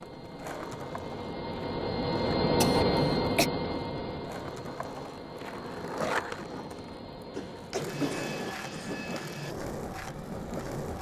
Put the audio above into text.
(no speech)